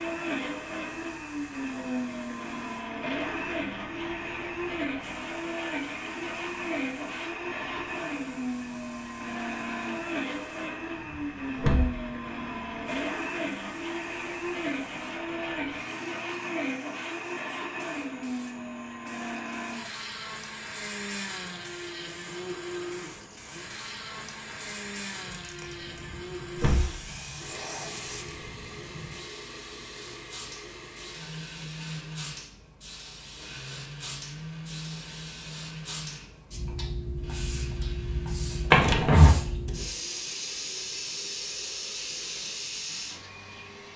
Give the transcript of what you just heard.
(no speech)